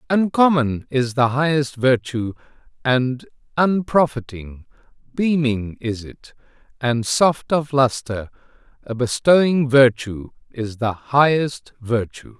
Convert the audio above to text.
Uncommon is the highest virtue, and unprofiting. Beaming is it, and soft of lustre. A bestowing virtue is the highest virtue.